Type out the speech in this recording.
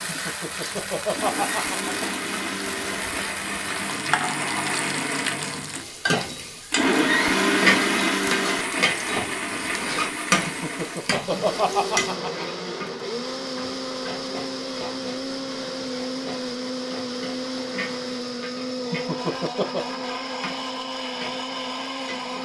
(no speech)